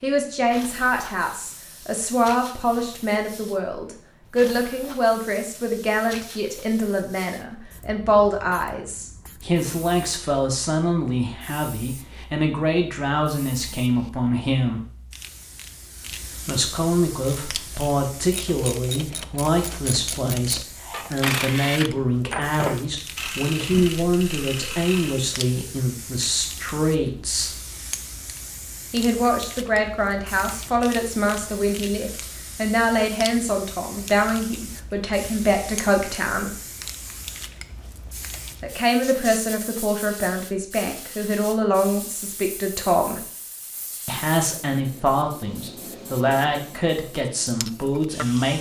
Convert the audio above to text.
He was James Harthouse, a suave, polished man of the world, good-looking, well-dressed, with a gallant yet indolent manner, and bold eyes. His legs felt suddenly heavy, and a great drowsiness came upon him. Raskolnikov particularly liked this place and the neighboring alleys when he wandered aimlessly in the streets. He had watched the Gradgrind house, followed its master when he left, and now laid hands on Tom, vowing he would take him back to Coketown. It came in the person of the porter of Bounderby's Bank, who had all along suspected Tom. Has any farthings, so that I could get some boots and make